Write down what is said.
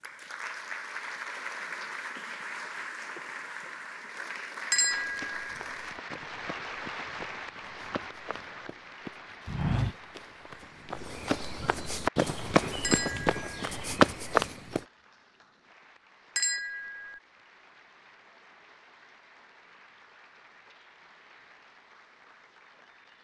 (no speech)